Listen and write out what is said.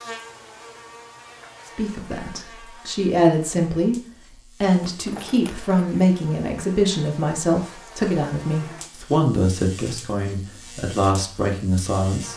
Speak of that," she added simply, and to keep from making an exhibition of myself, took it out of me. "Wonder," said Gascoigne, at last breaking the silence.